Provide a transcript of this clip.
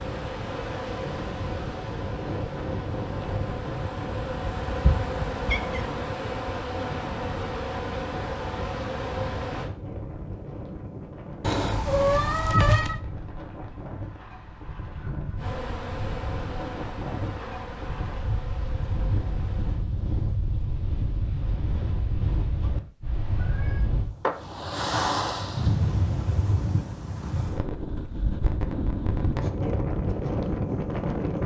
(no speech)